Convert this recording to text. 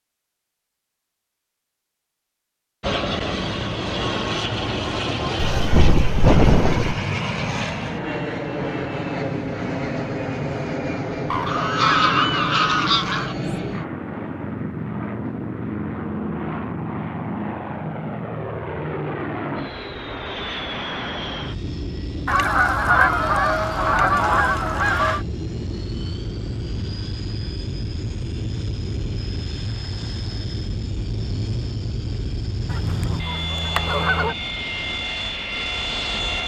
(no speech)